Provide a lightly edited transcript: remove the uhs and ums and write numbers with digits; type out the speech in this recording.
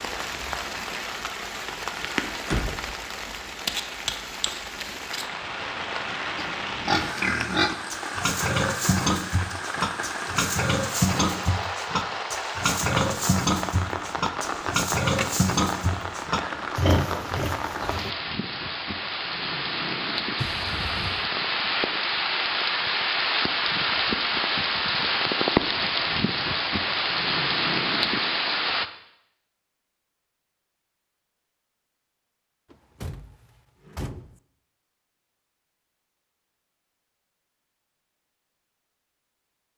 (no speech)